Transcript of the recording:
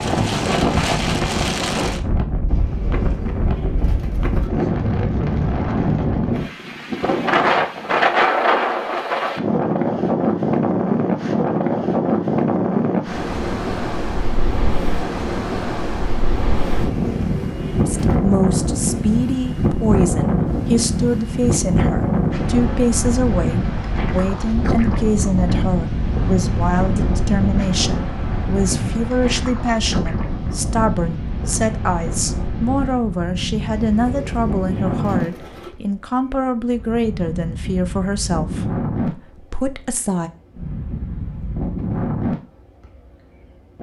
Most speedy poison, he stood facing her, 2 paces away, waiting and gazing at her with wild determination, with feverishly passionate, stubborn, set eyes. Moreover, she had another trouble in her heart, incomparably greater than fear for herself. Put aside.